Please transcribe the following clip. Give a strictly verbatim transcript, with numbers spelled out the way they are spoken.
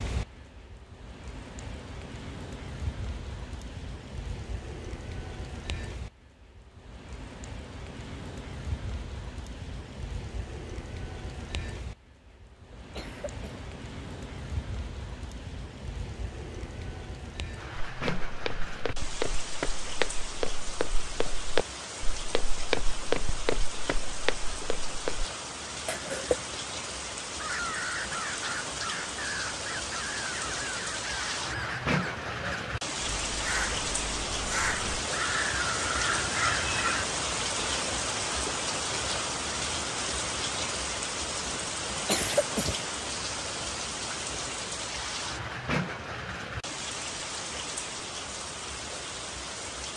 (no speech)